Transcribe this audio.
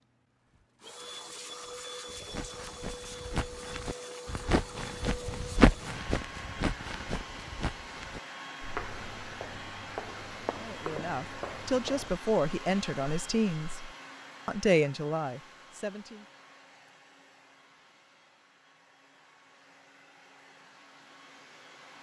Till just before he entered on his teens. Hot day in July, 17.